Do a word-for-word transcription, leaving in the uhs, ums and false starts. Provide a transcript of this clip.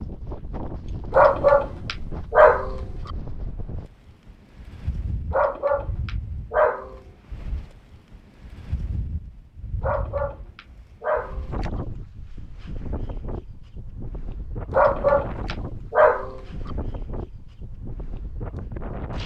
(no speech)